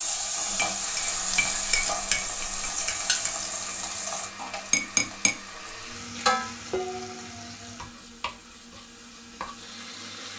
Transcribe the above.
(no speech)